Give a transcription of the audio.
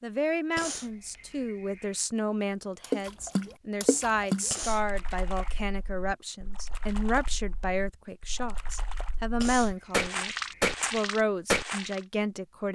The very mountains, too, with their snow-mantled heads and their sides scarred by volcanic eruptions and ruptured by earthquake shocks, have a melancholy look, while roads and gigantic